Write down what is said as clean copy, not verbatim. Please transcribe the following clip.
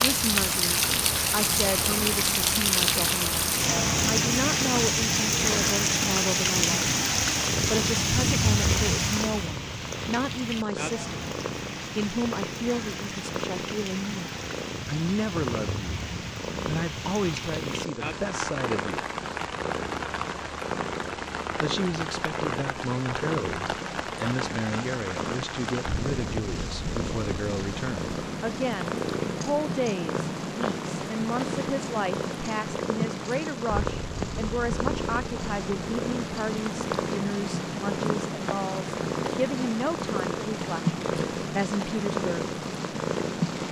Listen, Resident, I said, don't leave it to the team like that anymore. I do not know what intention are going to have over my life, but at this present moment there is no one, not even my sister, in whom I feel the interest which I feel in you. I never loved you, but I've always tried to see the best side of you. But she was expected back momentarily, and Miss Marengera wished to get rid of Julius before the girl returned. Again, whole days, weeks, and months of his life passed in as great a rush and were as much occupied with evening parties, dinners, lunches, and balls, giving him no time for reflection, as in Petersburg.